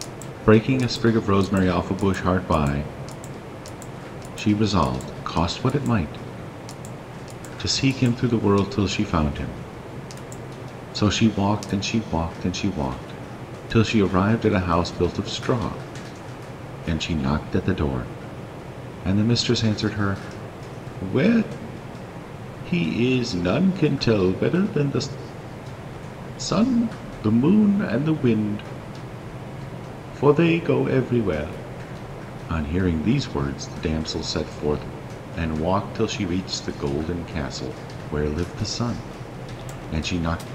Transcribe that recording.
Breaking a sprig of rosemary off a bush hard by, she resolved, cost what it might, to seek him through the world till she found him. So she walked and she walked and she walked, till she arrived at a house built of straw, and she knocked at the door, and the mistress answered her, "Well, he is, none can tell better than the sun, the moon, and the wind, for they go everywhere." On hearing these words, the damsel set forth and walked till she reached the golden castle where lived the sun, and she knocked